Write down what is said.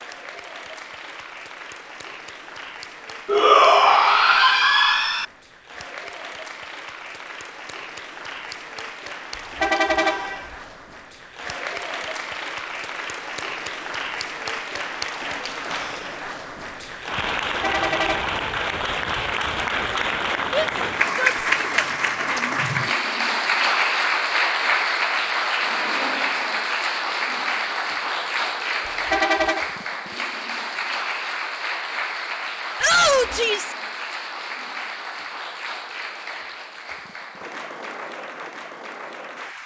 Jeez.